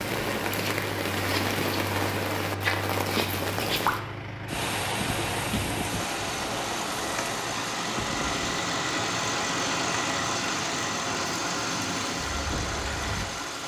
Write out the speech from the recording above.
(no speech)